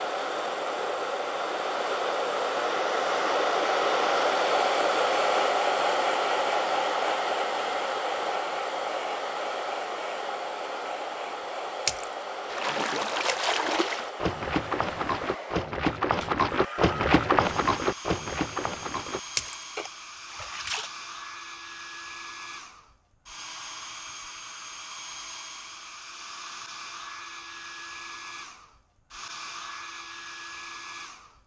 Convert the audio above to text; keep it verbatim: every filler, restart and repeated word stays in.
(no speech)